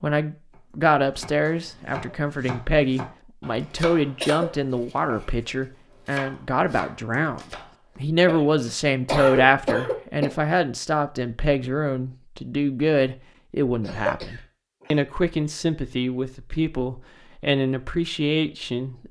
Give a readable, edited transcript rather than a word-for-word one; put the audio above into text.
When I got upstairs, after comforting Peggy, my toad had jumped in the water pitcher and got about drowned. He never was the same toad after, and if I hadn't stopped in Peg's room to do good, it wouldn't have happened. In a quickened sympathy with the people and an appreciation